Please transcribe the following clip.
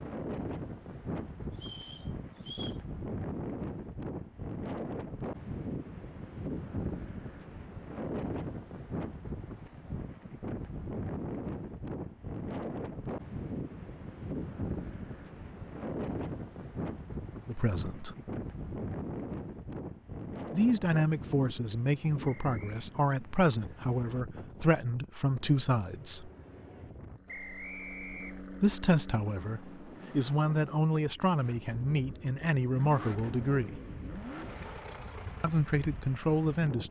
The present. These dynamic forces making for progress are at present, however, threatened from two sides. This test, however, is one that only astronomy can meet in any remarkable degree. Concentrated control of industry